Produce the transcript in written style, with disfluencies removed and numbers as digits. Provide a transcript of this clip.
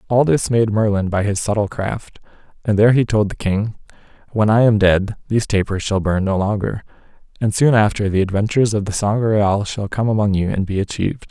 All this made Merlin by his subtle craft, and there he told the king, "When I am dead, these tapers shall burn no longer, and soon after the adventures of the Sangreal shall come among you and be achieved."